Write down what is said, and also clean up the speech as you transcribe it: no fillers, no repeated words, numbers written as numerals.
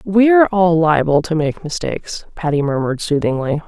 "We're all liable to make mistakes," Patty murmured soothingly.